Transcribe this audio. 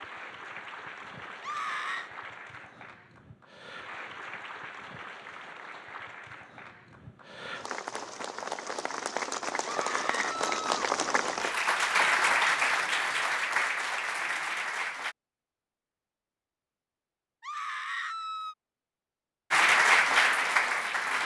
(no speech)